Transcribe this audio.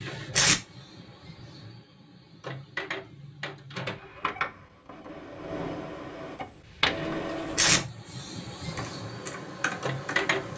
(no speech)